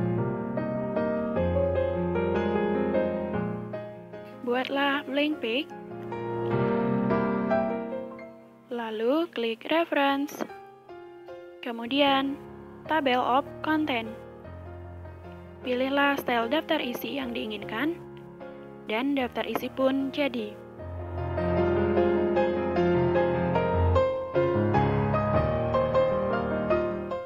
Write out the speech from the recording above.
Buatlah link pic, lalu klik reference, kemudian tabel of content. Pilihlah style daftar isi yang diinginkan, dan daftar isi pun jadi.